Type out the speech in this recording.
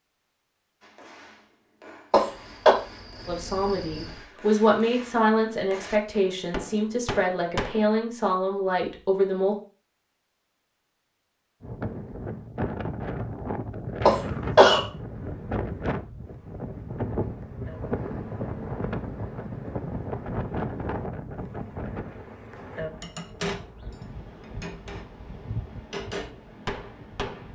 of psalmody was what made silence and expectation seem to spread like a paling, solemn light over the multitude.